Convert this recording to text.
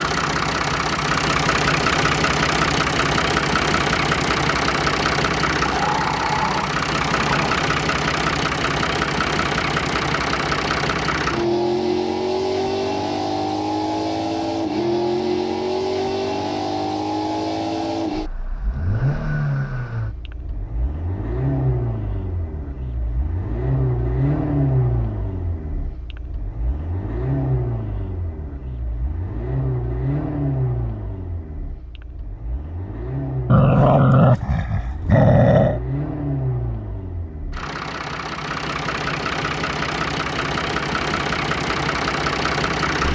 (no speech)